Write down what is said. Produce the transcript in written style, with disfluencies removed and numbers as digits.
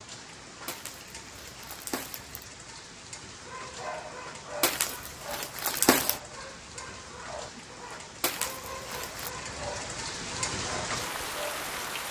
(no speech)